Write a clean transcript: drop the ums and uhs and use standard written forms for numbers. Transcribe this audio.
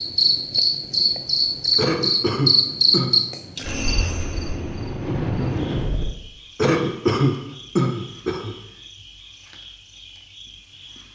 (no speech)